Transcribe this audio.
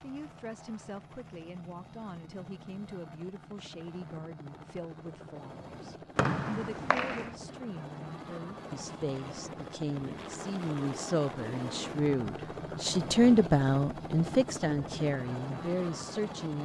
The youth dressed himself quickly and walked on until he came to a beautiful shady garden filled with flowers, and with a clear little stream running through. His face became exceedingly sober and shrewd. She turned about and fixed on Carrie very searching